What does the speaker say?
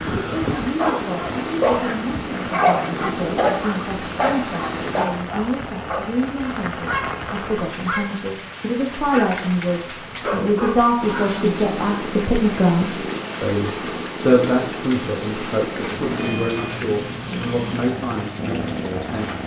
Io ho determinati tipo io impazienza through the twilight in the woods. It was the darkest I could get back to the picnic ground. So obsessed with sunset and hope that the trip would be very much short, and lost no time to make it to the tent.